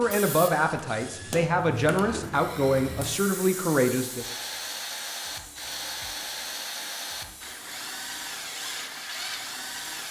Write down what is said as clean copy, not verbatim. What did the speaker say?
and above appetites, they have a generous, outgoing, assertively courageous.